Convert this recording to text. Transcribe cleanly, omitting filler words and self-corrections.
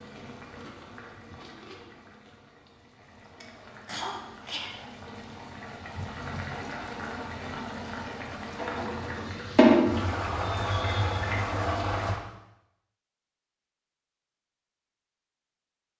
(no speech)